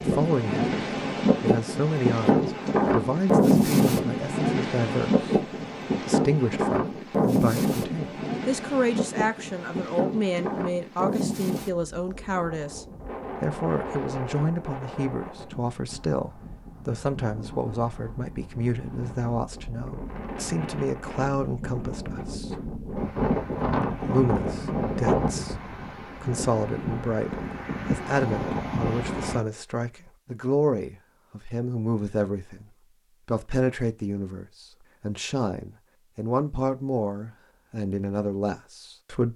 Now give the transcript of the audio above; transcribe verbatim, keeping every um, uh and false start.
Following it, it has so many eyes, provides this painting by essences diverse, distinguished from it, and by it contained. This courageous action of an old man made Augustine feel his own cowardice. Therefore, it was enjoined upon the Hebrews to offer still, though sometimes what was offered might be commuted, as thou oughtst to know. It seemed to me a cloud encompassed us, luminous, dense, consolidated and bright, as adamant on which the sun is striking. The glory of him who moveth everything doth penetrate the universe, and shine in one part more and in another less. 'Twould